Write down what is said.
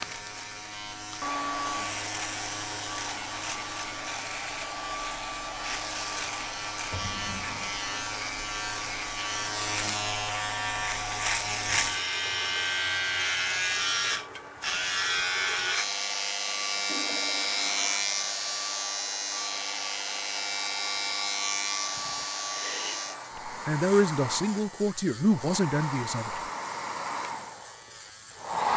And there isn't a single courtier who wasn't envious of it.